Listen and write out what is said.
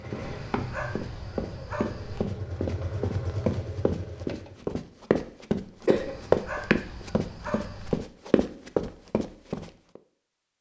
(no speech)